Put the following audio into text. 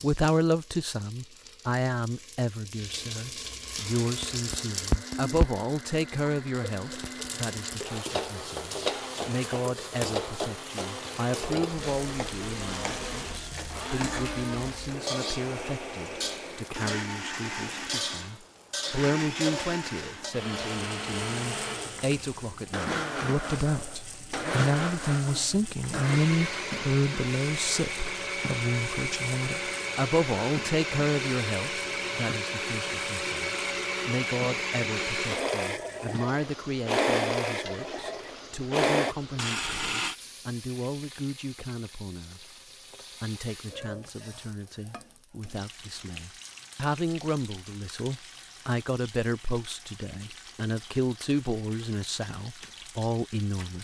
With our love to Sam, I am ever, dear sir, yours sincerely. Above all, take care of your health. That is the first of concerns. May God ever protect you. I approve of all you do in my absence, but it would be nonsense and appear affected to carry your scruples to Sam. Palermo, June 20th, 1799, 8 o'clock at night. I looked about, and now the thing was sinking, and many heard the low sip of the encroaching water. Above all, take care of your health. That is the first of concerns. May God ever protect you. Admire the Creator and all His works, toward Him comprehensively, and do all the good you can upon earth, and take the chance of eternity without dismay. Having grumbled a little, I got a better post today, and have killed 2 boars and a sow, all enormous.